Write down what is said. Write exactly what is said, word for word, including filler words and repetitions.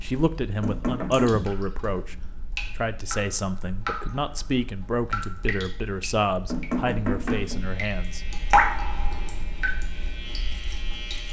She looked at him with unutterable reproach, tried to say something, but could not speak and broke into bitter, bitter sobs, hiding her face in her hands.